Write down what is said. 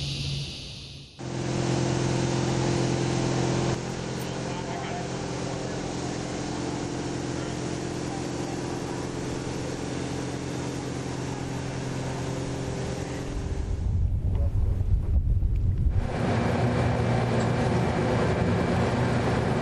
(no speech)